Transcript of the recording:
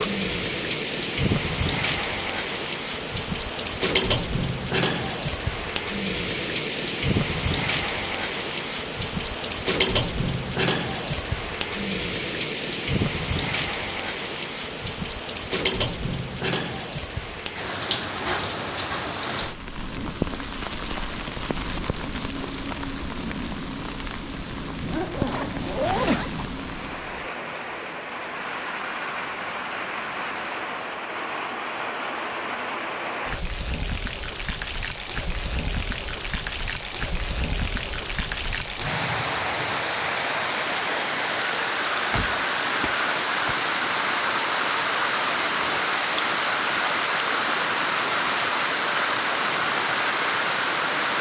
(no speech)